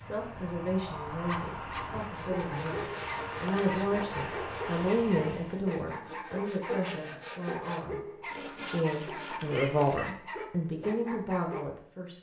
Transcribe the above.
Self-preservation was only self-asserting merely, and I obliged him, stumbling in at the door under the pressure of a strong arm and of a revolver, and beginning to babble at the first